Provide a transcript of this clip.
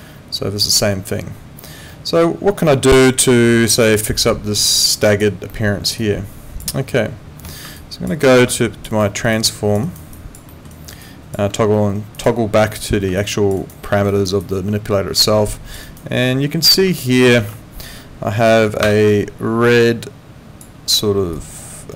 So this is the same thing. So what can I do to, say, fix up this staggered appearance here? Okay, so I'm going to go to my transform, toggle back to the actual parameters of the manipulator itself, and you can see here I have a red sort of